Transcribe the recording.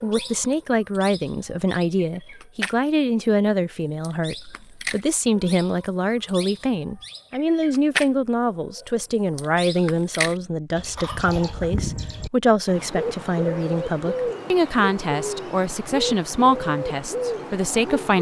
With the snake-like writhings of an idea, he glided into another female heart. But this seemed to him like a large holy fane. I mean those newfangled novels, twisting and writhing themselves in the dust of commonplace, which also expect to find a reading public. A contest, or a succession of small contests, for the sake of finding